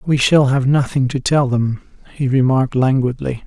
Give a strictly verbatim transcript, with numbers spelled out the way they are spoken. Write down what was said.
"We shall have nothing to tell them," he remarked languidly.